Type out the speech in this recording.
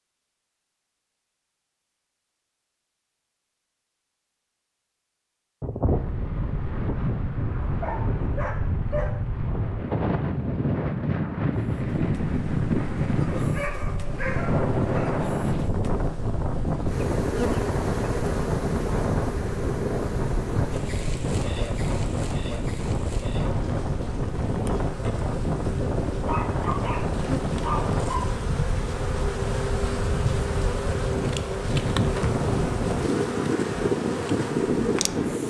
(no speech)